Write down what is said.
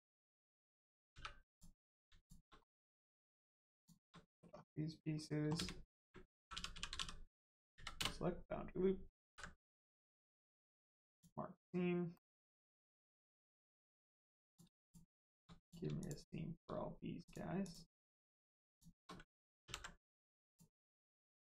These pieces. Select boundary loop. Mark seam. Give me a seam for all these guys.